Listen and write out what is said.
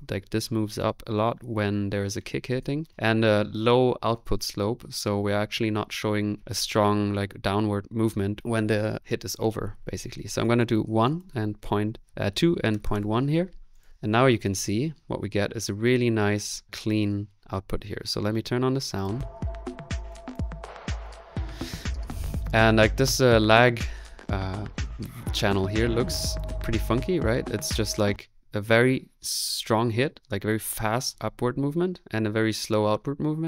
like this moves up a lot when there is a kick hitting, and a low output slope, so we're actually not showing a strong like downward movement when the hit is over, basically. So I'm going to do 1 and 2 and 0.1 here, and now you can see what we get is a really nice clean output here. So let me turn on the sound, and like this lag channel here looks pretty funky, right? It's just like a very strong hit, like a very fast upward movement, and a very slow outward movement.